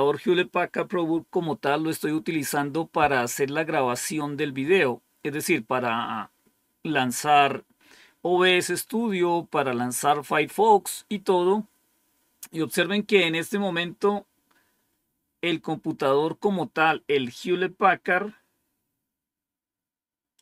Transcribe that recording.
Hewlett Packard ProBook como tal lo estoy utilizando para hacer la grabación del video, es decir, para lanzar OBS Studio, para lanzar Firefox y todo. Y observen que en este momento el computador como tal, el Hewlett Packard,